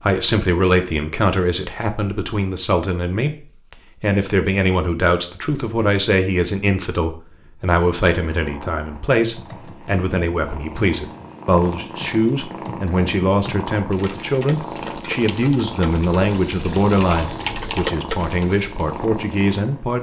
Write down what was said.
I simply relate the encounter as it happened between the Sultan and me, and if there be anyone who doubts the truth of what I say, he is an infidel, and I will fight him at any time and place, and with any weapon he pleases. Bulged shoes, and when she lost her temper with the children, she abused them in the language of the borderline, which is part English, part Portuguese, and part